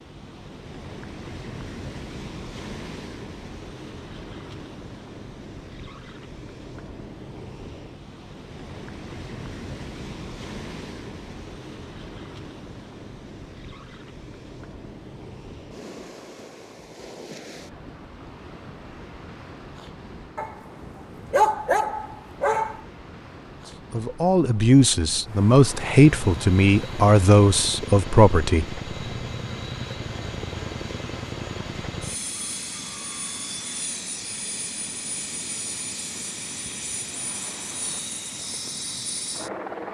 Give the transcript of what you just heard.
Of all abuses, the most hateful to me are those of property.